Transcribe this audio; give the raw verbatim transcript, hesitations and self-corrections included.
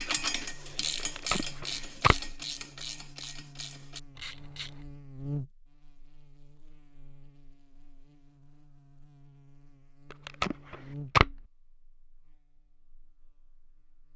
(no speech)